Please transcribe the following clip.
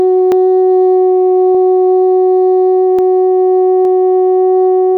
(no speech)